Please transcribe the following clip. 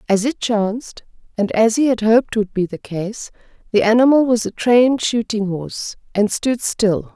As it chanced, and as he had hoped would be the case, the animal was a trained shooting horse and stood still,